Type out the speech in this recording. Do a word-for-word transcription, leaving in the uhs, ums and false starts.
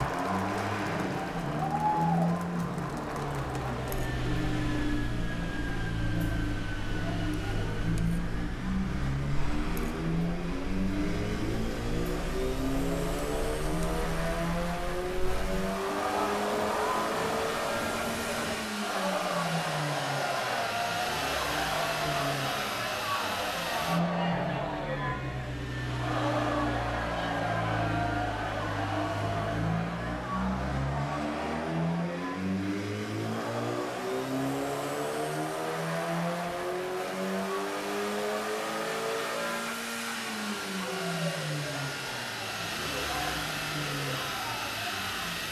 (no speech)